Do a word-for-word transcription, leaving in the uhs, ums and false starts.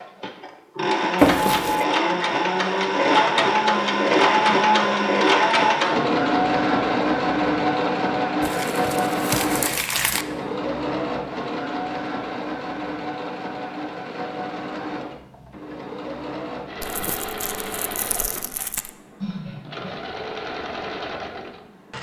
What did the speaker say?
(no speech)